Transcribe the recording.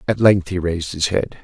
At length he raised his head.